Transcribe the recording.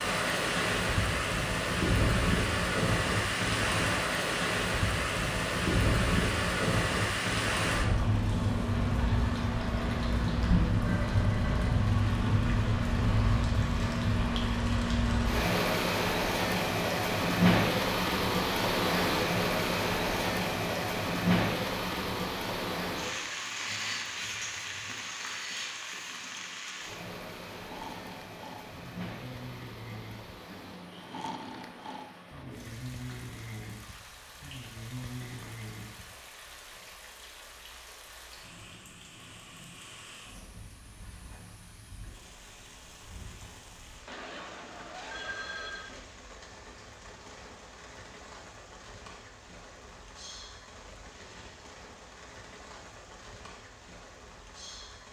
(no speech)